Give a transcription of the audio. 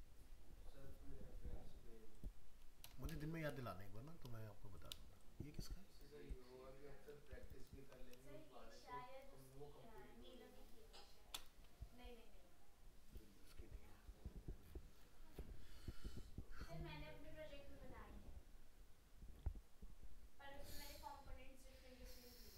मुझे दिन में याद दिलाना एक बार ना, तो मैं आपको बता दूंगा ये किसका है। प्रैक्टिस भी कर लेंगे मैंने अपने प्रोजेक्ट में बनाई है, पर उसमें मेरे कंपोनेंट्स डिफरेंट